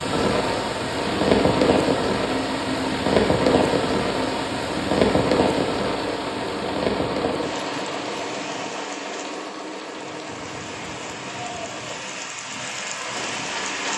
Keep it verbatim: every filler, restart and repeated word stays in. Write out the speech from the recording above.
(no speech)